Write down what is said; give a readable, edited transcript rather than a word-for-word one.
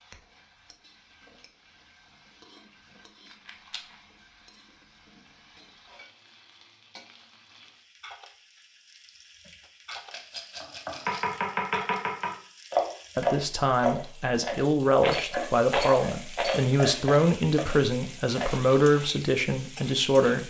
At this time as ill-relished by the Parliament, and he was thrown into prison as a promoter of sedition and disorder